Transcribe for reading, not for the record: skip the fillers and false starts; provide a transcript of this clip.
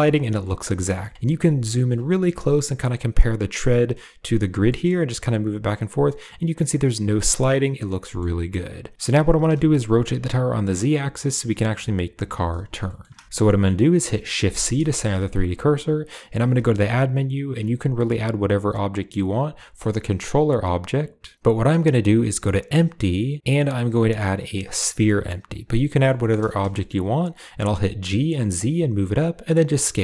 lighting and it looks exact. And you can zoom in really close and kind of compare the tread to the grid here and just kind of move it back and forth. And you can see there's no sliding. It looks really good. So now what I want to do is rotate the tire on the Z-axis so we can actually make the car turn. So what I'm going to do is hit Shift-C to center the 3D cursor, and I'm going to go to the Add menu, and you can really add whatever object you want for the controller object. But what I'm going to do is go to Empty, and I'm going to add a sphere empty. But you can add whatever object you want, and I'll hit G and Z and move it up, and then just scale